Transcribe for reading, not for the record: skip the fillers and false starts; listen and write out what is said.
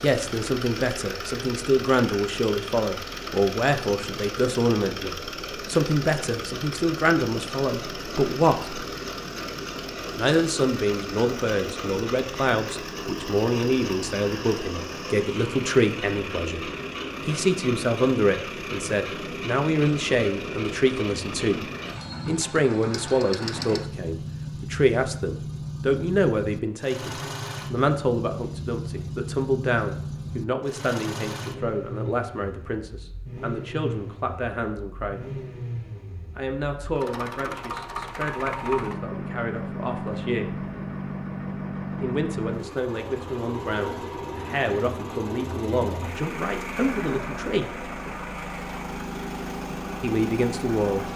Yes, then something better, something still grander will surely follow. Or wherefore should they thus ornament me? Something better, something still grander must follow. But what? Neither the sunbeams, nor the birds, nor the red clouds, which morning and evening sailed above him, gave the little tree any pleasure. He seated himself under it, and said, "Now we are in the shade, and the tree can listen too." In spring, when the swallows and the storks came, the tree asked them, "Don't you know where they've been taken?" And the man told about Humpty Dumpty, that tumbled down, who notwithstanding came to the throne, and at last married the princess. And the children clapped their hands and cried, "I am now tall, and my branches spread like the others that were carried off last year." In winter, when the snow lay glittering on the ground, the hare would often come leaping along, and jump right over the little tree. He leaned against the wall,